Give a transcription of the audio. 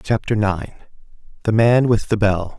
Chapter 9. The Man with the Bell.